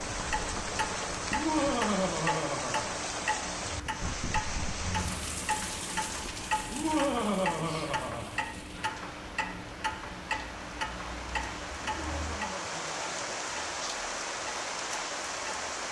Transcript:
(no speech)